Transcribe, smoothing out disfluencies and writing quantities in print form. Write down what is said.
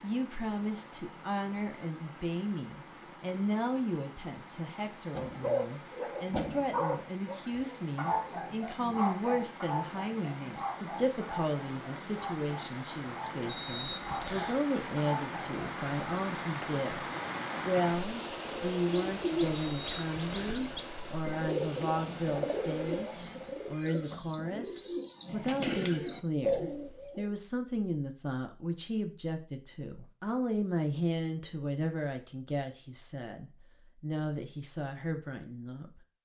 You promised to honor and obey me, and now you attempt to hector over me, and threaten and accuse me, and call me worse than a highwayman." The difficulty of the situation she was facing was only added to by all he did. "Well, do you want to get in a comedy, or on the vaudeville stage, or in the chorus?" Without being clear, there was something in the thought which he objected to. "I'll lay my hand to whatever I can get," he said, now that he saw her brighten up.